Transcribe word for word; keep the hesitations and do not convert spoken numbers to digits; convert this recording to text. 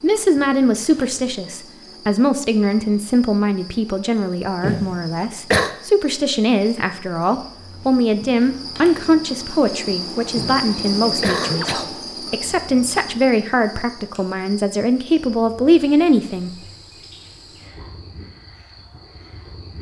Missus Madden was superstitious. As most ignorant and simple-minded people generally are, more or less, superstition is, after all, only a dim, unconscious poetry which is latent in most natures, except in such very hard practical minds as are incapable of believing in anything.